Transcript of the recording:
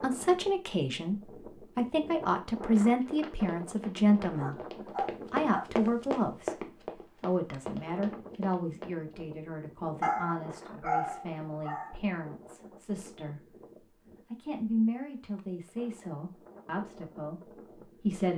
On such an occasion, I think I ought to present the appearance of a gentleman. I ought to wear gloves. Oh, it doesn't matter. It always irritated her to call the honest Grace family parents, sister. I can't be married till they say so. Obstacle, he said